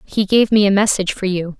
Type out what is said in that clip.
He gave me a message for you.